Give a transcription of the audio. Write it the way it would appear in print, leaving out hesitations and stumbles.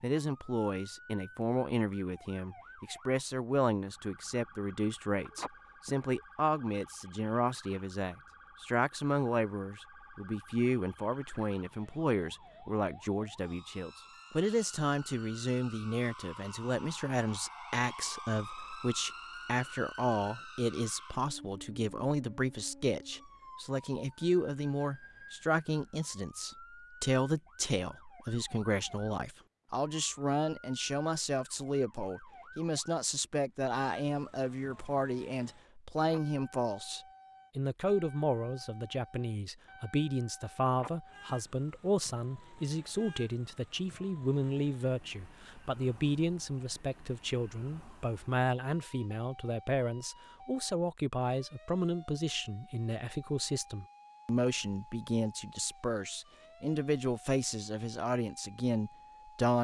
that his employees, in a formal interview with him, express their willingness to accept the reduced rates simply augments the generosity of his act. Strikes among laborers would be few and far between if employers were like George W. Childs. But it is time to resume the narrative and to let Mr. Adams' acts, of which, after all, it is possible to give only the briefest sketch, selecting a few of the more striking incidents, tell the tale of his congressional life. I'll just run and show myself to Leopold. He must not suspect that I am of your party and playing him false. In the code of morals of the Japanese, obedience to father, husband, or son is exalted into the chiefly womanly virtue, but the obedience and respect of children, both male and female, to their parents also occupies a prominent position in their ethical system. Emotion began to disperse. Individual faces of his audience again dawned